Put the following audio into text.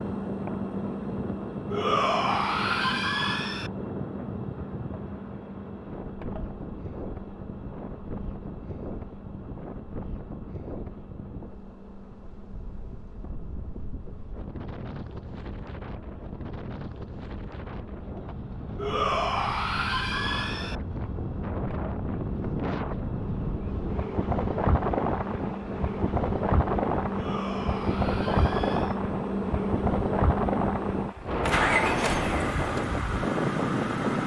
(no speech)